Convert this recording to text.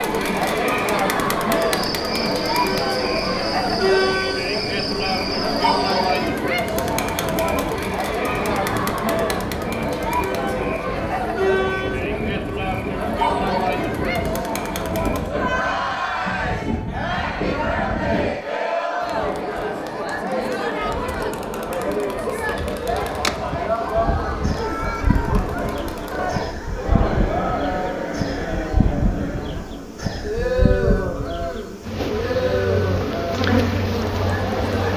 (no speech)